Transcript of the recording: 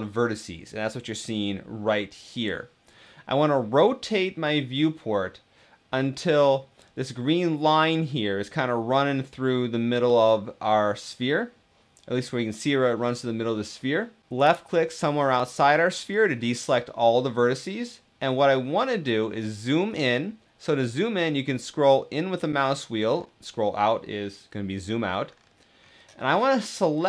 vertices, and that's what you're seeing right here. I want to rotate my viewport until this green line here is kind of running through the middle of our sphere, at least where you can see where it runs through the middle of the sphere. Left click somewhere outside our sphere to deselect all the vertices. And what I want to do is zoom in. So to zoom in, you can scroll in with the mouse wheel. Scroll out is going to be zoom out. And I want to select